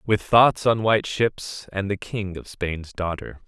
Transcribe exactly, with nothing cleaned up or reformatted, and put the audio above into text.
with thoughts on white ships and the king of Spain's daughter.